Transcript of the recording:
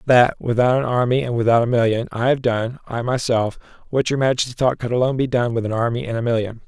that without an army and without a million, I have done, I myself, what your majesty thought could alone be done with an army and a million.